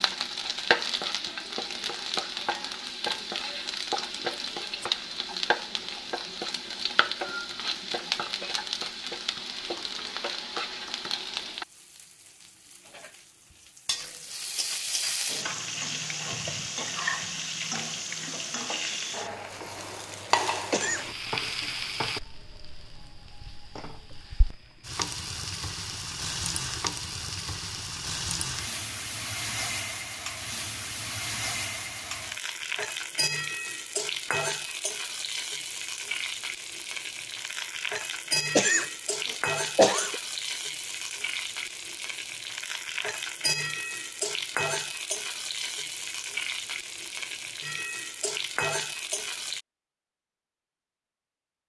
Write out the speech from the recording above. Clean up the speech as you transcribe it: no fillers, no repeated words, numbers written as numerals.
(no speech)